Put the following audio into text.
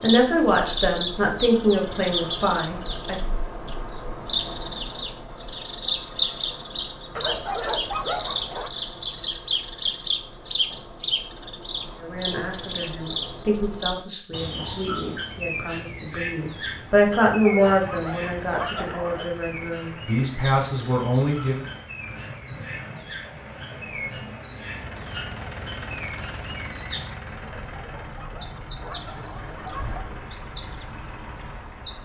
And as I watched them, not thinking of playing the spy, I ran after him, thinking selfishly of the sweetmeats he had promised to bring me. But I thought no more of them when I got to the door of the Red Room. These passes were only given...